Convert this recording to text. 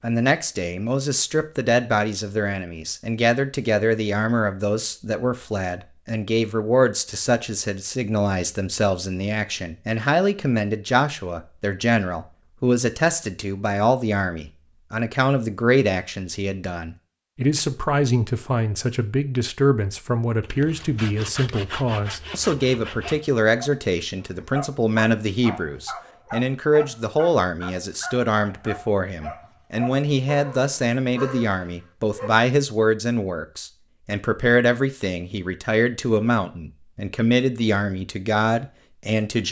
On the next day Moses stripped the dead bodies of their enemies, and gathered together the armor of those that were fled, and gave rewards to such as had signalized themselves in the action, and highly commended Joshua, their general, who was attested to by all the army, on account of the great actions he had done. It is surprising to find such a big disturbance from what appears to be a simple cause. He also gave a particular exhortation to the principal men of the Hebrews, and encouraged the whole army as it stood armed before him. And when he had thus animated the army, both by his words and works, and prepared everything, he retired to a mountain, and committed the army to God and to